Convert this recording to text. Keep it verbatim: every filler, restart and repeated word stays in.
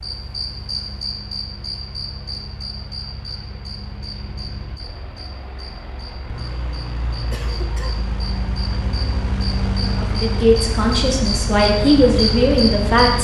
Gates' consciousness while he was reviewing the facts